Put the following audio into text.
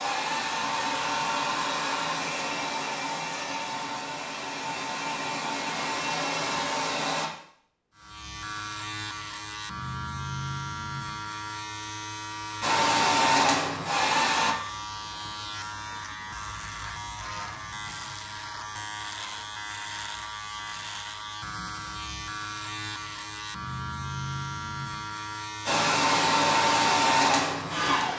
(no speech)